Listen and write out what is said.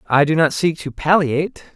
I do not seek to palliate.